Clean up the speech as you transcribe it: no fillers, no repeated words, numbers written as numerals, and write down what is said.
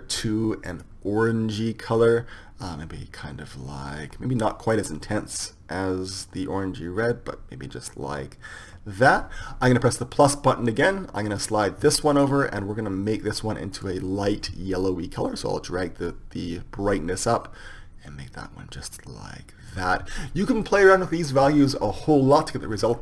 to an orangey color, maybe kind of like, maybe not quite as intense as the orangey red, but maybe just like that. I'm going to press the plus button again. I'm going to slide this one over, and we're going to make this one into a light yellowy color. So I'll drag the brightness up and make that one just like that. You can play around with these values a whole lot to get the result